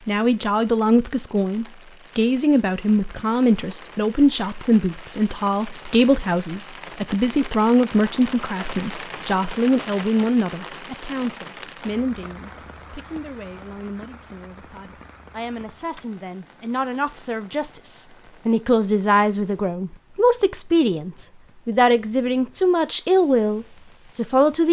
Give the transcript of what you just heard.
Now he jogged along with Gascoyne, gazing about him with calm interest at open shops and booths and tall, gabled houses, at the busy throng of merchants and craftsmen jostling and elbowing one another, at townsfolk, men and dames, picking their way along the muddy floor of the sidewalk. "I am an assassin, then, and not an officer of justice," and he closed his eyes with a groan. "Most expedient, without exhibiting too much ill will, to follow to the